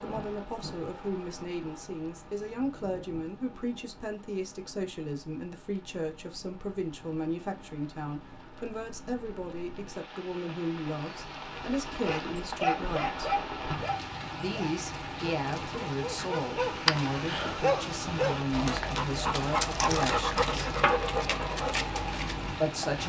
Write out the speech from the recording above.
The modern apostle of whom Miss Naden sings is a young clergyman who preaches pantheistic socialism in the free church of some provincial manufacturing town, converts everybody except the woman whom he loves, and is killed in the straight right. These, he adds, delivered soul were martyred for purchase some volumes of historical collections. But such